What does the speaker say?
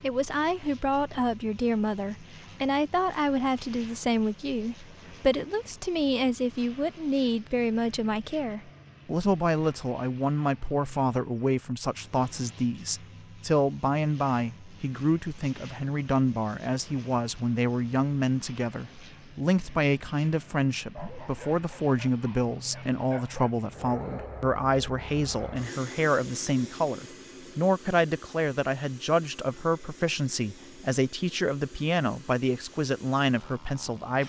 It was I who brought up your dear mother, and I thought I would have to do the same with you. But it looks to me as if you wouldn't need very much of my care. Little by little I won my poor father away from such thoughts as these, till by and by he grew to think of Henry Dunbar as he was when they were young men together, linked by a kind of friendship before the forging of the bills and all the trouble that followed. Her eyes were hazel and her hair of the same color, nor could I declare that I had judged of her proficiency as a teacher of the piano by the exquisite line of her penciled eyebrows.